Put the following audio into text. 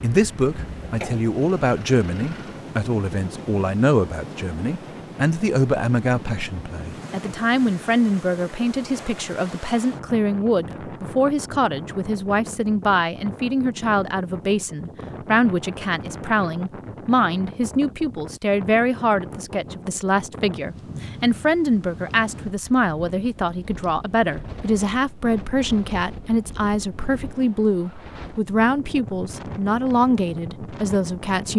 In this book, I tell you all about Germany, at all events all I know about Germany, and the Oberammergau Passion Play. At the time when Frendenberger painted his picture of the peasant clearing wood before his cottage with his wife sitting by and feeding her child out of a basin, round which a cat is prowling, mind, his new pupil stared very hard at the sketch of this last figure, and Frendenberger asked with a smile whether he thought he could draw a better. It is a half-bred Persian cat, and its eyes are perfectly blue, with round pupils, not elongated, as those of cats